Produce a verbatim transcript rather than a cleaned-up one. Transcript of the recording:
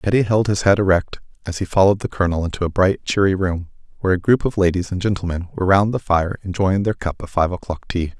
Eddie held his head erect as he followed the colonel into a bright, cheery room, where a group of ladies and gentlemen were round the fire enjoying their cup of five o'clock tea.